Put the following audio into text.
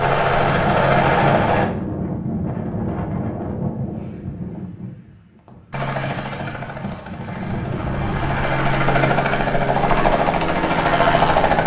(no speech)